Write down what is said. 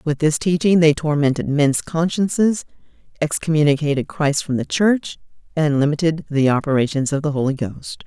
With this teaching, they tormented men's consciences, excommunicated Christ from the church, and limited the operations of the Holy Ghost.